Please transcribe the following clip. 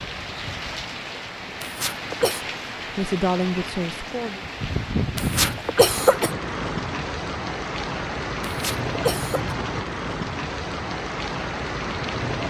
Mr. Darling gets so scored.